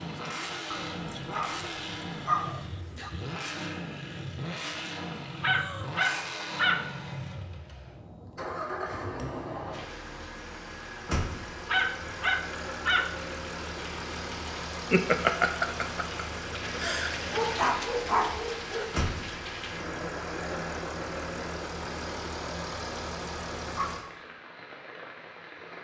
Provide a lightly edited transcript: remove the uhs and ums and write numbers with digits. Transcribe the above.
(no speech)